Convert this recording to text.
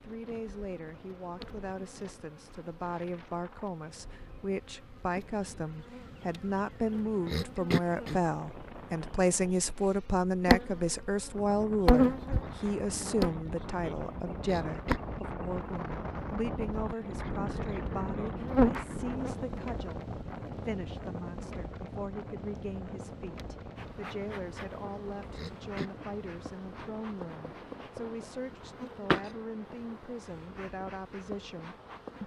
3 days later, he walked without assistance to the body of Barcomus, which, by custom, had not been moved from where it fell, and placing his foot upon the neck of his erstwhile ruler, he assumed the title of Jeveth of Orgund. Leaping over his prostrate body, he seized the cudgel and finished the monster before he could regain his feet. The jailers had all left to join the fighters in the throne room, so we searched the labyrinthine prison without opposition.